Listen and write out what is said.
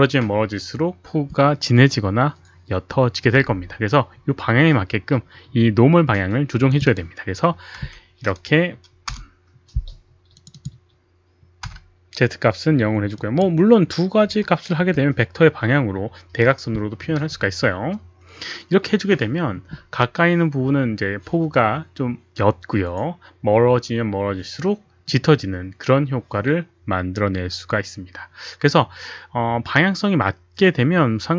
멀어질수록 포가 진해지거나 옅어지게 될 겁니다. 그래서 이 방향에 맞게끔 이 노멀 방향을 조정해 줘야 됩니다. 그래서 이렇게 Z값은 0을 해주고요. 물론 두 가지 값을 하게 되면 벡터의 방향으로 대각선으로도 표현할 수가 있어요. 이렇게 해주게 되면 가까이 있는 부분은 이제 포그가 좀 옅고요. 멀어지면 멀어질수록 짙어지는 그런 효과를 만들어낼 수가 있습니다. 그래서 방향성이 맞게 되면